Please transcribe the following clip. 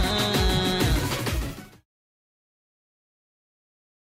(no speech)